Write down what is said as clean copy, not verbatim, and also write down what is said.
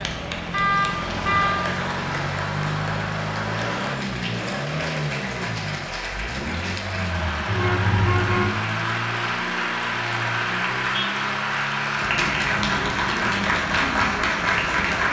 (no speech)